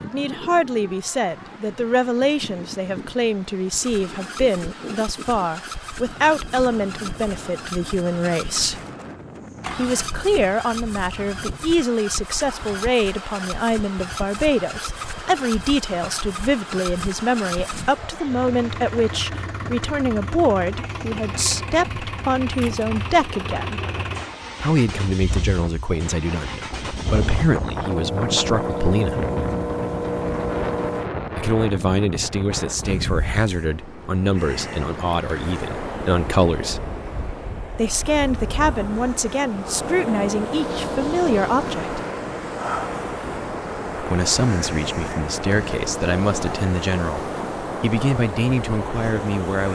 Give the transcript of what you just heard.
It need hardly be said that the revelations they have claimed to receive have been, thus far, without element of benefit to the human race. He was clear on the matter of the easily successful raid upon the island of Barbados. Every detail stood vividly in his memory up to the moment at which, returning aboard, he had stepped onto his own deck again. How he had come to make the General's acquaintance I do not know, but apparently he was much struck with Polina. I could only divine and distinguish that stakes were hazarded on numbers and on odd or even, and on colors. They scanned the cabin once again, scrutinizing each familiar object. When a summons reached me from the staircase that I must attend the General, he began by deigning to inquire of me where I was